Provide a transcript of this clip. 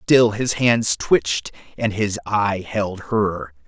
Still, his hands twitched and his eye held her.